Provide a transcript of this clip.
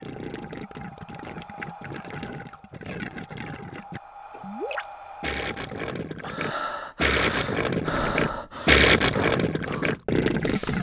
(no speech)